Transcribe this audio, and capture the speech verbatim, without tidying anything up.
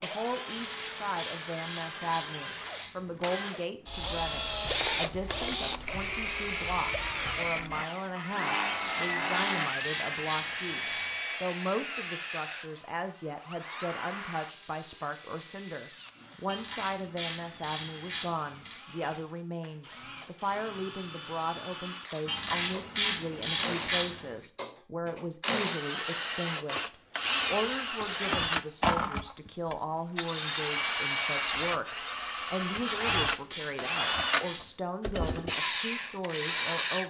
the whole east side of Van Ness Avenue, from the Golden Gate to Greenwich, a distance of twenty-two blocks, or a mile and a half, was dynamited a block deep, though most of the structures as yet had stood untouched by spark or cinder. One side of Van Ness Avenue was gone, the other remained, the fire leaving the broad open space only feebly in a few places, where it was easily extinguished. Orders were given to the soldiers to kill all who were engaged in such work, and these orders were carried out, or stone building of two stories or over